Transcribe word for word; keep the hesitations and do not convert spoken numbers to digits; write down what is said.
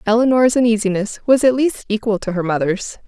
Eleanor's uneasiness was at least equal to her mother's.